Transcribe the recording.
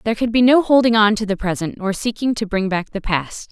There could be no holding on to the present or seeking to bring back the past.